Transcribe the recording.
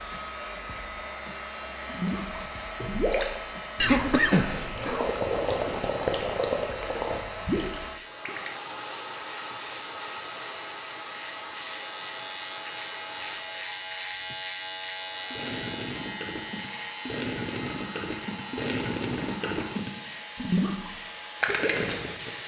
(no speech)